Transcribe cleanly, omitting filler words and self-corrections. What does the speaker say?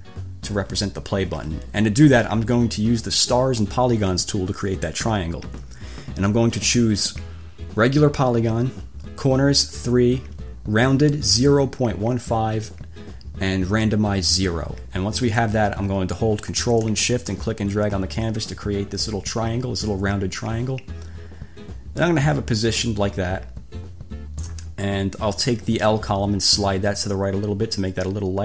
to represent the play button. And to do that, I'm going to use the stars and polygons tool to create that triangle. And I'm going to choose regular polygon, corners 3, rounded 0.15, and randomize 0. And once we have that, I'm going to hold Control and Shift and click and drag on the canvas to create this little triangle, this little rounded triangle. Then I'm going to have it positioned like that. And I'll take the L column and slide that to the right a little bit to make that a little lighter.